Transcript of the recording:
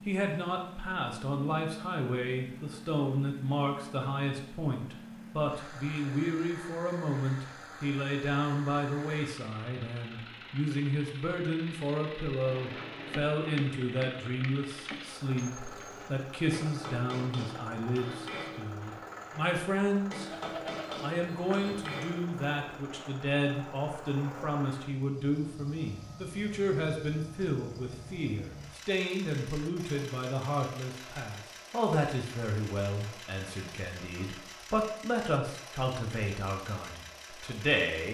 He had not passed on life's highway the stone that marks the highest point, but being weary for a moment, he lay down by the wayside and, using his burden for a pillow, fell into that dreamless sleep that kisses down his eyelids still. My friends, I am going to do that which the dead often promised he would do for me. The future has been filled with fear, stained and polluted by the heartless past. All that is very well, answered Candide, but let us cultivate our garden. Today